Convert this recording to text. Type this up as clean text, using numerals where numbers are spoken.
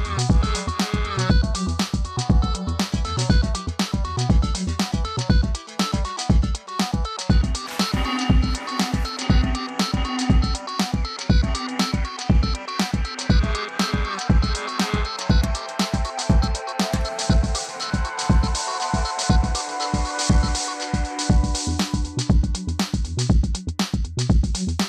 (no speech)